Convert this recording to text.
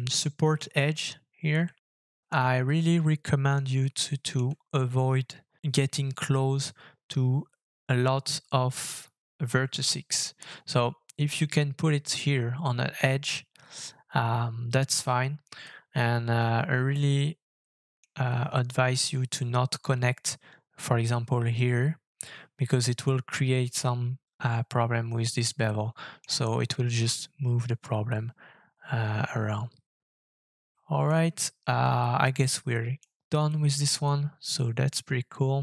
support edge here. I really recommend you to avoid getting close to a lot of vertices. So if you can put it here on an edge, that's fine. And I really advise you to not connect, for example, here, because it will create some problem with this bevel. So it will just move the problem around. All right, I guess we're done with this one. So that's pretty cool.